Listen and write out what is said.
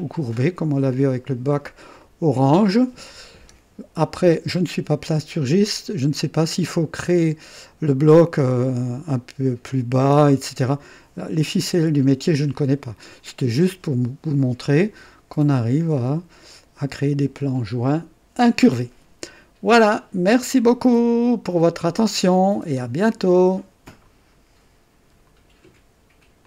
courbé, comme on l'a vu avec le bac orange. Après, je ne suis pas plasturgiste, je ne sais pas s'il faut créer le bloc un peu plus bas, etc. Les ficelles du métier, je ne connais pas. C'était juste pour vous montrer qu'on arrive à créer des plans joints incurvés. Voilà, merci beaucoup pour votre attention et à bientôt.